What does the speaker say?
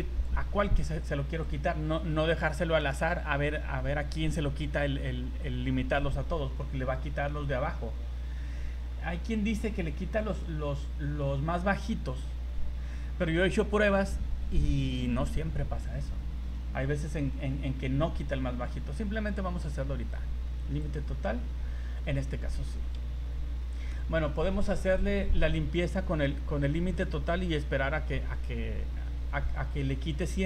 a cuál que se lo quiero quitar, no dejárselo al azar a ver a quién se lo quita el limitarlos a todos, porque le va a quitar los de abajo. Hay quien dice que le quita los más bajitos, pero yo he hecho pruebas y no siempre pasa eso. Hay veces en que no quita el más bajito. Simplemente vamos a hacerlo ahorita. Límite total, en este caso sí. Bueno, podemos hacerle la limpieza con el límite total y esperar a que le quite 100.